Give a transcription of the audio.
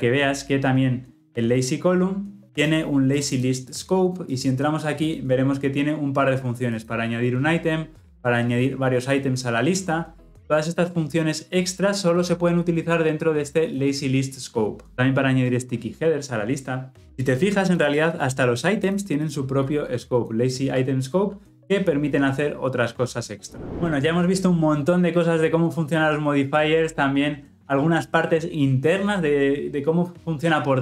que veas que también el Lazy Column tiene un Lazy List Scope y si entramos aquí veremos que tiene un par de funciones para añadir un ítem, para añadir varios ítems a la lista. Todas estas funciones extras solo se pueden utilizar dentro de este Lazy List Scope. También para añadir sticky headers a la lista. Si te fijas, en realidad hasta los ítems tienen su propio scope, Lazy Item Scope, que permiten hacer otras cosas extra. Bueno, ya hemos visto un montón de cosas de cómo funcionan los modifiers, también algunas partes internas de cómo funciona por